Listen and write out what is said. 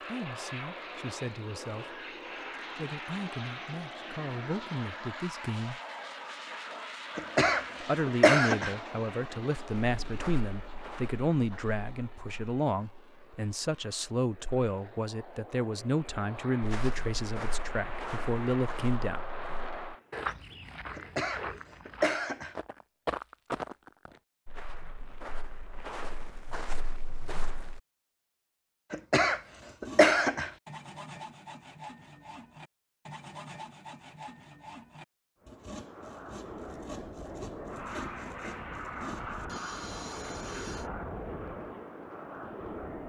"Oh, see," she said to herself, "whether I cannot match Carl Wolkenlicht at this game." Utterly unable, however, to lift the mass between them, they could only drag and push it along, and such a slow toil was it that there was no time to remove the traces of its track before Lilith came down.